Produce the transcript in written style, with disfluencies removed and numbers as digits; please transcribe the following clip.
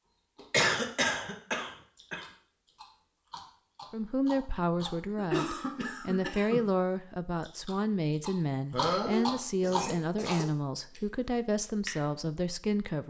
from whom their powers were derived, and the fairy lore about swan maids and men, and the seals and other animals who could divest themselves of their skin covering.